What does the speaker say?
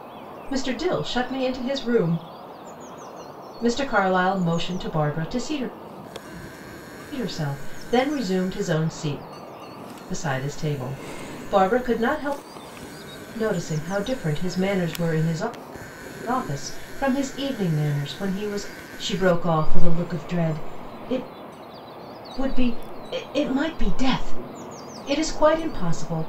Mr. Dill shut me into his room. Mr. Carlyle motioned to Barbara to seat herself, then resumed his own seat beside his table. Barbara could not help noticing how different his manners were in his office from his evening manners when he was... She broke off with a look of dread. It might be death. It is quite impossible.